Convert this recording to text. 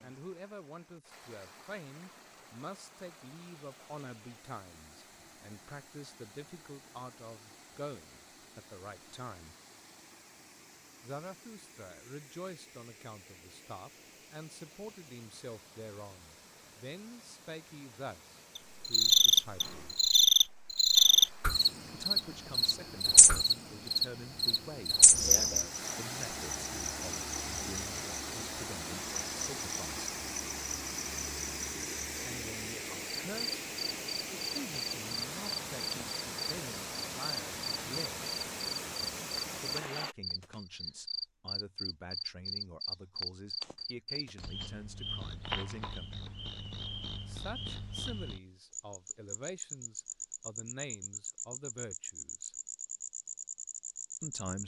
and whoever wanteth to have fame must take leave of honour betimes, and practice the difficult art of going at the right time. Zarathustra rejoiced on account of the staff, and supported himself thereon. Then spake he thus to his disciples. The type which comes second will determine the way, however, the methods we follow in doing what Christendom signifies. And when we are cursed, the students will not that we then desire to bless. But when lacking in conscience, either through bad training or other causes, he occasionally turns to crime for his income. Such similes of elevations are the names of the virtues. Sometimes